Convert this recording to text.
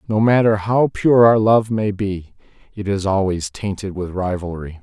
No matter how pure our love may be, it is always tainted with rivalry.